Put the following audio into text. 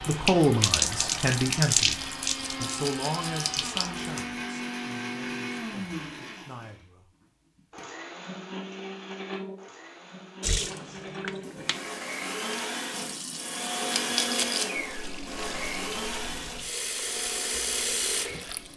The coal mines can be emptied, and so long as the sun shines. Niagara.